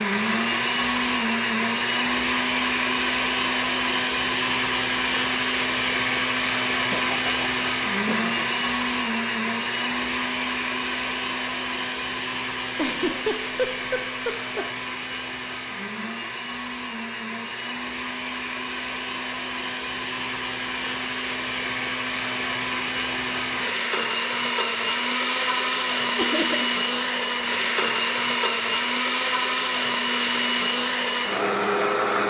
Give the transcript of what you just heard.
(no speech)